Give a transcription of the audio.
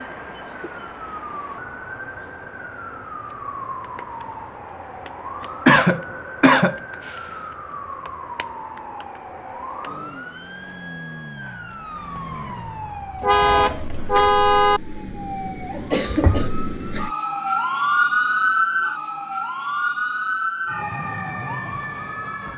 (no speech)